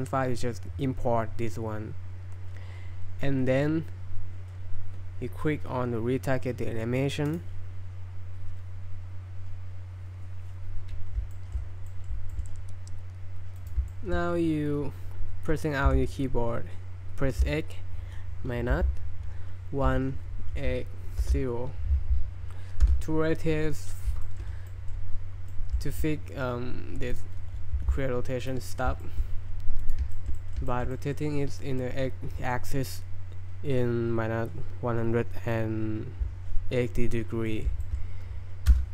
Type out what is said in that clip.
file, you just import this one, and then you click on the retarget the animation, now you pressing out your keyboard, press X minus 1 X 0 to rotate, to fix this create rotation stop by rotating it in the X axis in minus 180 degree.